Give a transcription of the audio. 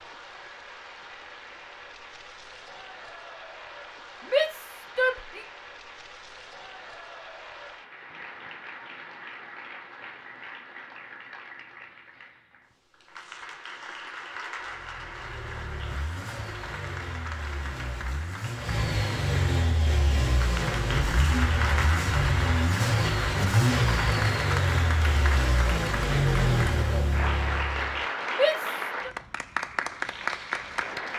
Mr. P.